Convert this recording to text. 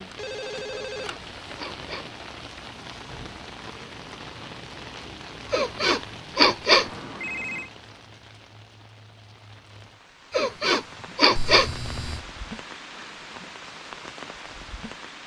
(no speech)